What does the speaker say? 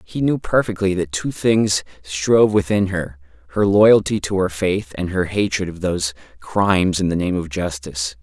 He knew perfectly that two things strove within her: her loyalty to her faith and her hatred of those crimes in the name of justice.